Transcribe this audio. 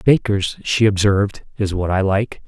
Bakers, she observed, is what I like.